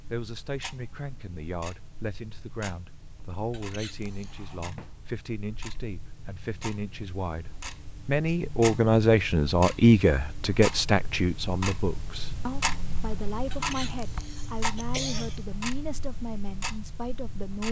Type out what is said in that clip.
There was a stationary crank in the yard, let into the ground. The hole was 18 inches long, 15 inches deep, and 15 inches wide. Many organisations are eager to get statutes on the books. Oh, by the life of my head, I will marry her to the meanest of my men, in spite of the noble